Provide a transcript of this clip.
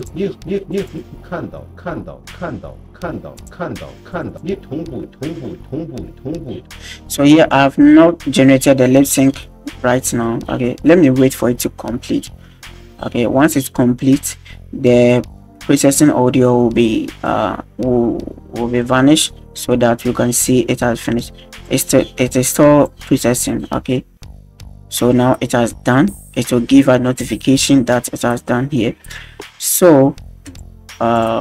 你看到，你同步。So here I have not generated the lip sync right now. Okay, let me wait for it to complete. Okay, once it's complete, the processing audio will be vanished, so that you can see it has finished. It is still processing. Okay, so now it has done. It will give a notification that it has done here. So